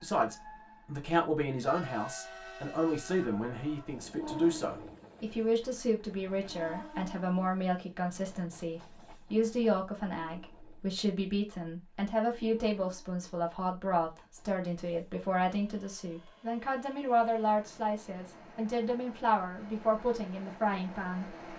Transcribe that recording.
Besides, the Count will be in his own house and only see them when he thinks fit to do so. If you wish the soup to be richer and have a more milky consistency, use the yolk of an egg, which should be beaten, and have a few tablespoons of hot broth stirred into it before adding to the soup. Then cut them in rather large slices and dip them in flour before putting in the frying pan.